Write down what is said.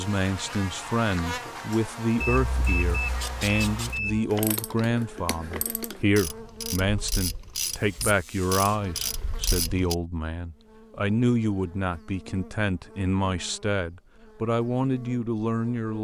Manston's friend with the Earth Ear and the old grandfather. "Here, Manston, take back your eyes," said the old man. "I knew you would not be content in my stead, but I wanted you to learn your